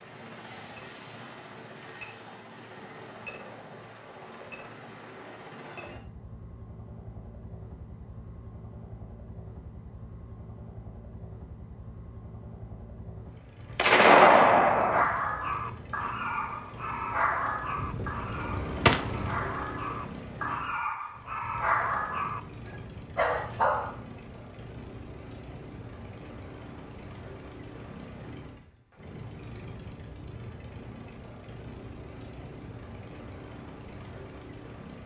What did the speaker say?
(no speech)